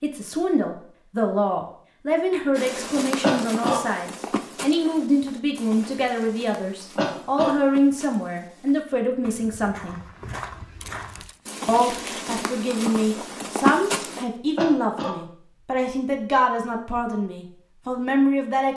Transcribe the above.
It's a swindle. The law. Levin heard exclamations on all sides, and he moved into the big room together with the others, all hurrying somewhere and afraid of missing something. All have forgiven me. Some have even loved me. But I think that God has not pardoned me for the memory of that